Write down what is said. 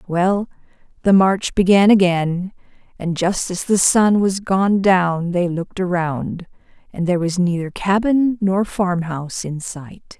Well, the march began again, and just as the sun was gone down they looked around, and there was neither cabin nor farmhouse in sight.